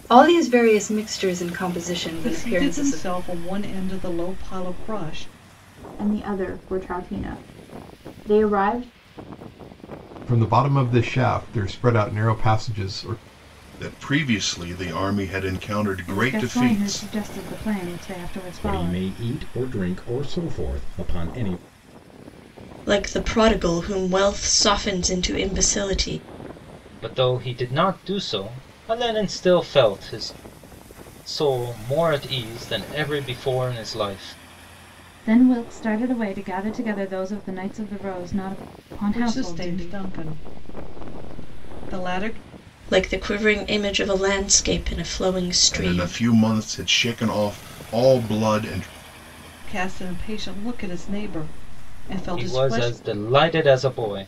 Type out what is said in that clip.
All these various mixtures and compositions and appearances himself on one end of the low pile of brush, and the other for Troutina. They arrived. From the bottom of this shaft, there spread out narrow passages that previously the army had encountered great defeats. Has suggested the plan which they afterwards followed. But he may eat or drink or so forth upon any. Like the prodigal whom wealth softens into imbecility. But though he did not do so, Olenin still felt his soul more at ease than ever before in his life. Then Wilkes started away to gather together those of the Knights of the Rose not upon household duty. Duncan. The latter, like the quivering image of a landscape in a flowing stream, and in a few months had shaken off all blood and cast an impatient look at his neighbor, and felt he was as delighted as a boy.